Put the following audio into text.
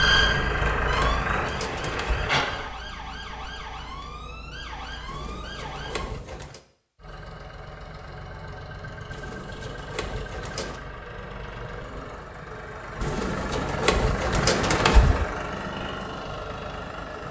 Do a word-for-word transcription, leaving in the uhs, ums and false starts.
(no speech)